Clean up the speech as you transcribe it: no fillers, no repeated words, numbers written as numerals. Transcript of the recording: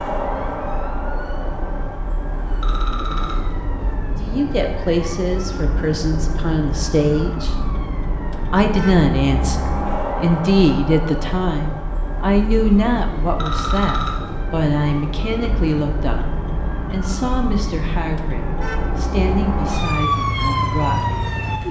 Do you get places for persons upon the stage? I did not answer. Indeed, at the time, I knew not what was said, but I mechanically looked up and saw Mr. Hargrave standing beside me on the rug.